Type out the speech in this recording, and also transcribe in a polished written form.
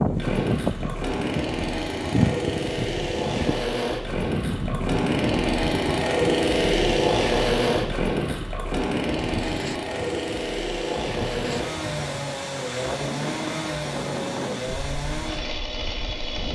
(no speech)